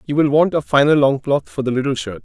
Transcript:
You will want a finer long cloth for the little shirt.